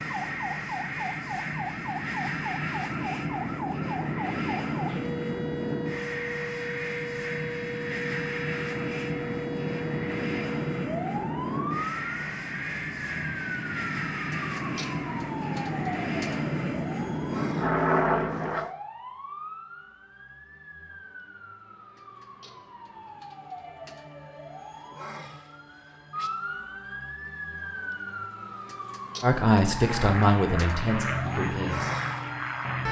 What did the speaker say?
Dark eyes fixed on mine with an intense, eager gaze.